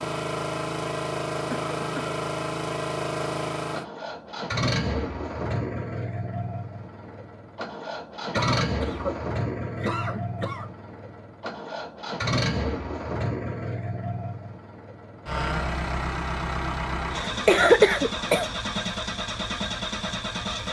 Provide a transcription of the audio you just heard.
(no speech)